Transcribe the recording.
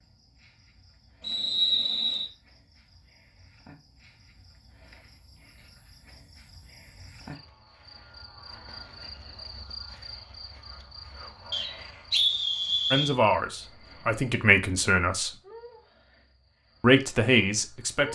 Friends of ours. I think it may concern us. Raked the haze, expect